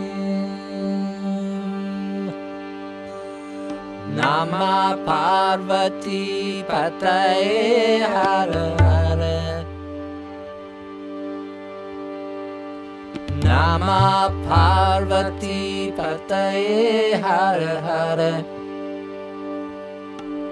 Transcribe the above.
Namah Parvati Pataye Hara Hara. Namah Parvati Pataye Hara Hara.